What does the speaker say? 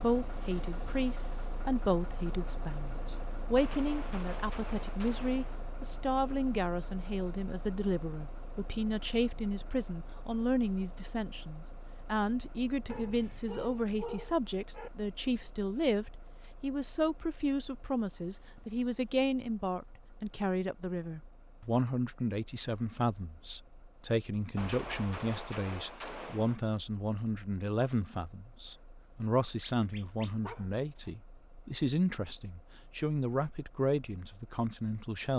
Both hated priests, and both hated Spaniards. Wakening from their apathetic misery, the starveling garrison hailed him as the deliverer. Outinho chafed in his prison on learning these dissensions, and, eager to convince his over-hasty subjects that their chief still lived, he was so profuse of promises that he was again embarked and carried up the river. 187 fathoms, taken in conjunction with yesterday's 1,111 fathoms, and Ross's sounding of 180. This is interesting, showing the rapid gradient of the continental shelf